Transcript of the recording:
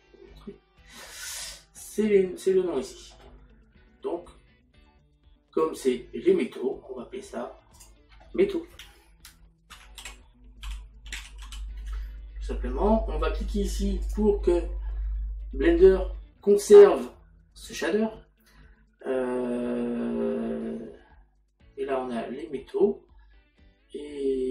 C'est le nom ici. Donc, comme c'est les métaux, on va appeler ça métaux. Tout simplement, on va cliquer ici pour que Blender conserve ce shader. Et là, on a les métaux. Et